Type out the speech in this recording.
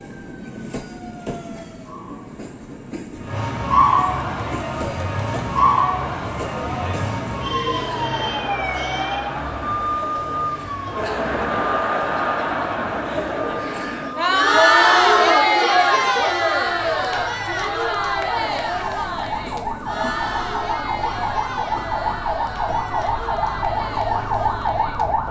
(no speech)